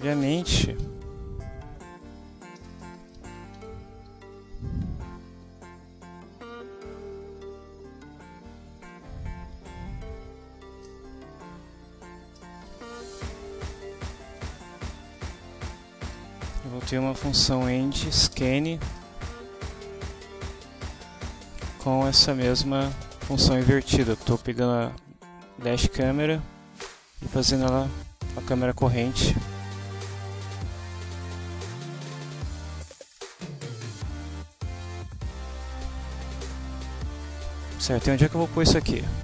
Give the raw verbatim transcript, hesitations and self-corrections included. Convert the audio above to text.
Obviamente. Eu vou ter uma função end scan com essa mesma função invertida. Estou pegando a dash câmera e fazendo ela a câmera corrente. Certo, e onde é que eu vou pôr isso aqui?